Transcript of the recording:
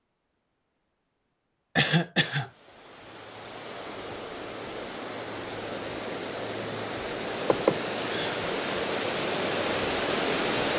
(no speech)